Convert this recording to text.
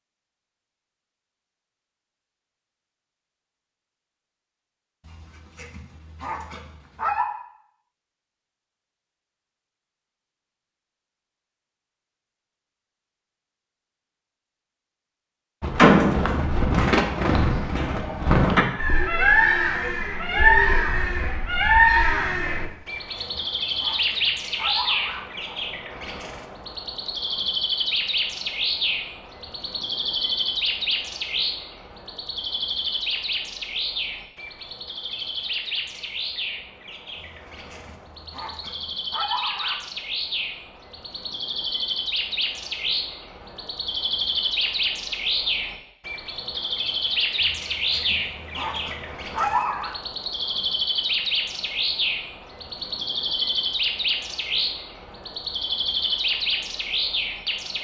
(no speech)